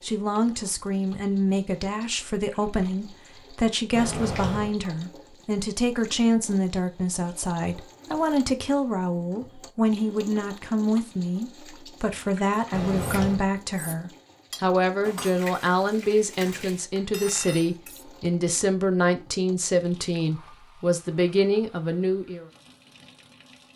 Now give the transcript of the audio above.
She longed to scream and make a dash for the opening that she guessed was behind her, and to take her chance in the darkness outside. I wanted to kill Raoul when he would not come with me, but for that I would have gone back to her. However, General Allenby's entrance into the city in December 1917 was the beginning of a new era.